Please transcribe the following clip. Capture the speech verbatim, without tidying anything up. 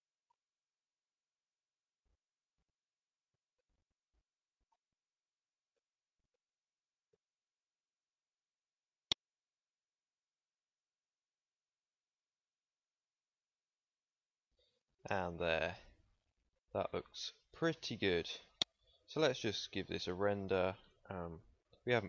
And there, that looks pretty good. So let's just give this a render. Um, we haven't